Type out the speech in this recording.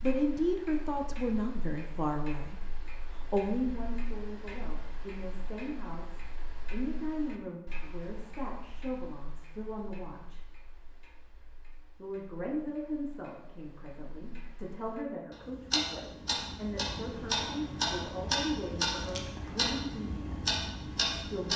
But indeed, her thoughts were not very far away. Only one story below, in the same house, in the dining room where sat Chauvelin still on the watch. Lord Grenville himself came presently to tell her that her coach was ready, and that Sir Percy was already waiting for her with his in hand. Still